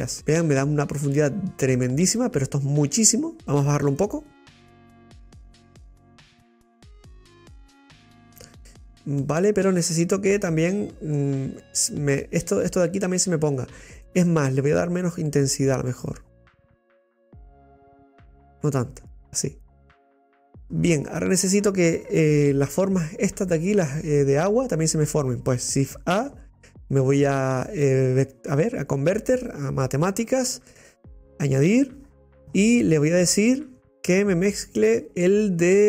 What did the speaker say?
Vean, me da una profundidad tremendísima, pero esto es muchísimo. Vamos a bajarlo un poco. Vale, pero necesito que también esto de aquí también se me ponga. Es más, le voy a dar menos intensidad a lo mejor. No tanto, así. Bien, ahora necesito que las formas estas de aquí, las de agua, también se me formen. Pues Shift A, me voy a Converter, a Matemáticas, añadir, y le voy a decir que me mezcle el de